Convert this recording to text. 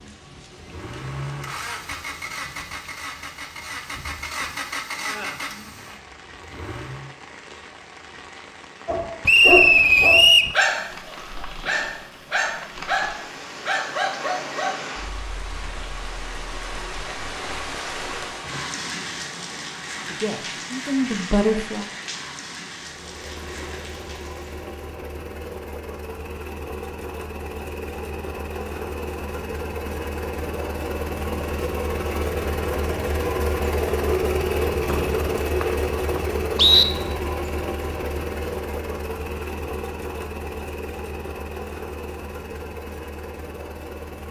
Yeah, even the butterfly.